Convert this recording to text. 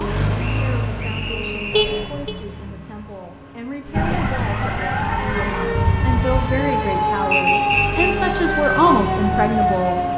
Repair the foundations of the cloisters in the temple, and repair the walls of their and build very great towers, and such as were almost impregnable.